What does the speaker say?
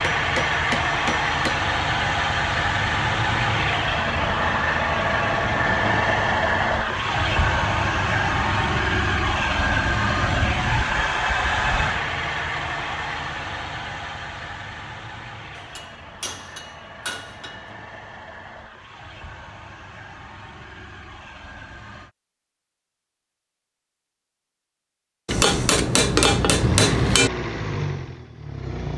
(no speech)